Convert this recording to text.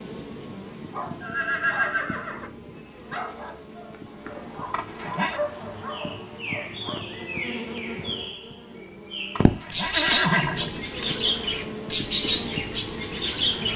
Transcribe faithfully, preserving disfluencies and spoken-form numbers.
(no speech)